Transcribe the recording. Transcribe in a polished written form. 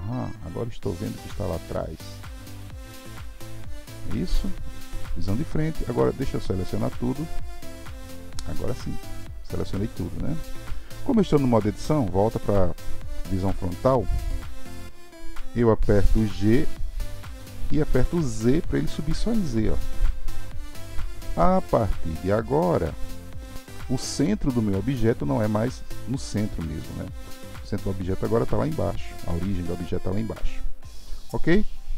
Agora estou vendo que está lá atrás. Isso. Visão de frente. Agora deixa eu selecionar tudo. Agora sim. Selecionei tudo, né? Como eu estou no modo edição, volta para visão frontal. Eu aperto o G e aperto o Z para ele subir só em Z, ó. A partir de agora, o centro do meu objeto não é mais no centro mesmo, né? O centro do objeto agora está lá embaixo. A origem do objeto está lá embaixo. Ok?